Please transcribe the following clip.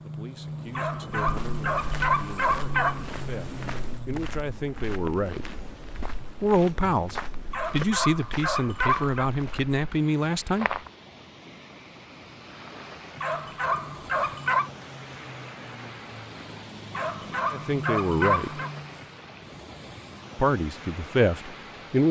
The police accused the woman of being targeted for theft, in which I think they were right. We're old pals. Did you see the piece in the paper about him kidnapping me last time? I think they were right. Parties to the theft,